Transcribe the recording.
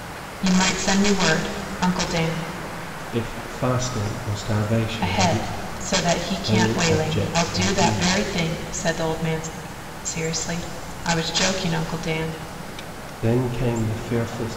You might send me word, Uncle Dave. If fasting or starvation... Ahead, so that he can't waylay me. I'll do that very thing, said the old man seriously. I was joking, Uncle Dan. Then came the fearful